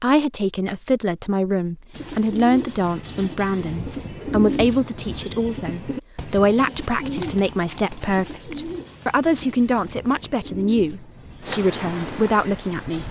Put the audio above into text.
I had taken a fiddler to my room and had learned the dance from Brandon, and was able to teach it also, though I lacked practice to make my step perfect. "For others who can dance it much better than you," she returned, without looking at me.